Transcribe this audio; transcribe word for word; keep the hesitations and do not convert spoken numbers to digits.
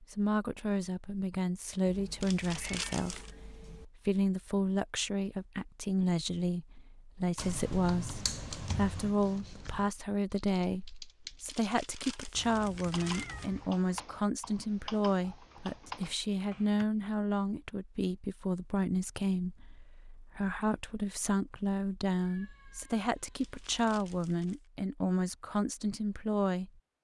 So Margaret rose up and began slowly to undress herself, feeling the full luxury of acting leisurely, late as it was. After all, the past hurry of the day, so they had to keep a charwoman in almost constant employ. But if she had known how long it would be before the brightness came, her heart would have sunk low down. So they had to keep a charwoman in almost constant employ.